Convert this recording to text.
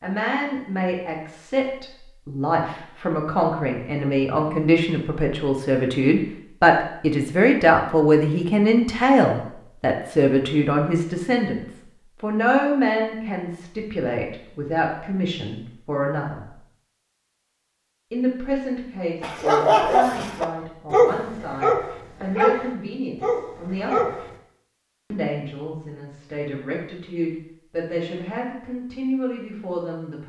A man may accept life from a conquering enemy on condition of perpetual servitude, but it is very doubtful whether he can entail that servitude on his descendants. For no man can stipulate without commission for another. In the present case, there is current right on one side and no convenience on the other. And angels in a state of rectitude, that they should have continually before them the